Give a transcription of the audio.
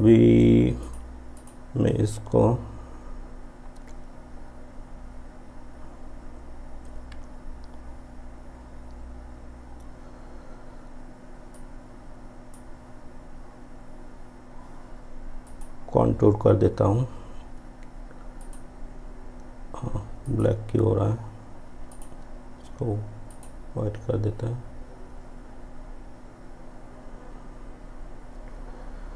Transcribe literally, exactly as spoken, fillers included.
We में इसको contour कर देता हूँ। हाँ, ब्लैक क्यों हो रहा है, इसको वाइट कर देता है।